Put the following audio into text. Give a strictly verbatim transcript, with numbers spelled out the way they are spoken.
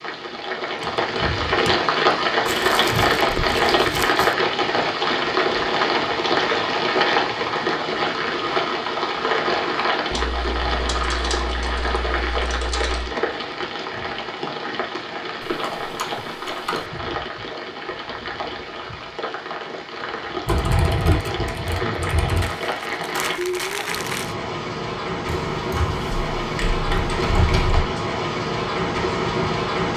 (no speech)